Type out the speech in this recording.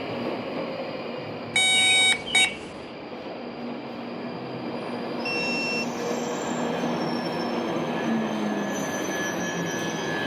(no speech)